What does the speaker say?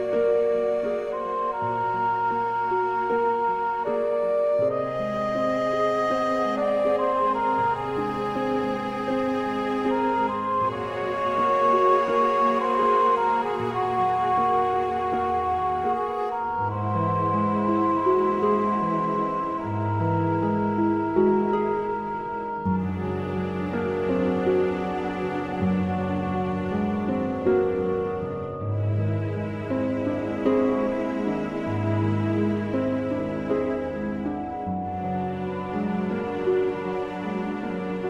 (no speech)